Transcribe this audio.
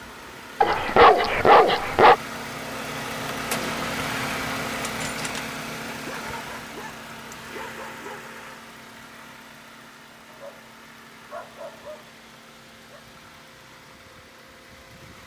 (no speech)